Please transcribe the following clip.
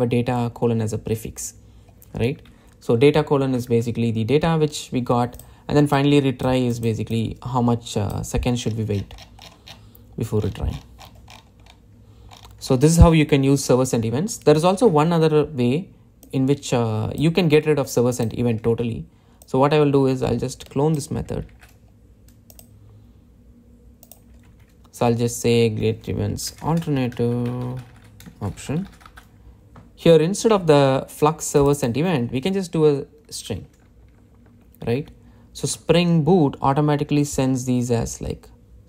data colon as a prefix, right? So data colon is basically the data which we got, and then finally retry is basically how much seconds should we wait before retrying. So this is how you can use server sent events. There is also one other way in which you can get rid of server sent event totally. So what I will do is I'll just clone this method. So I'll just say get events alternative option. Here, instead of the Flux server sent event, we can just do a string, right? So Spring Boot automatically sends these as like